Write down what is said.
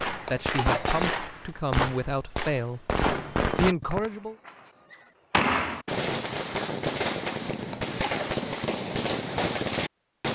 that she had promised to come without fail. The incorrigible...